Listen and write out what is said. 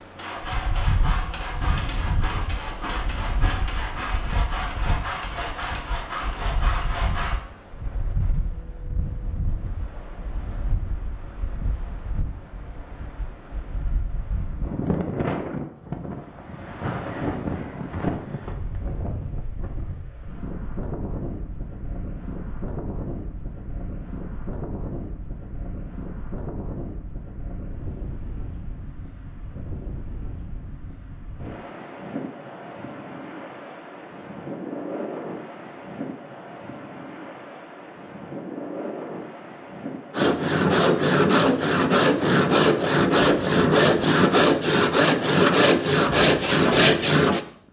(no speech)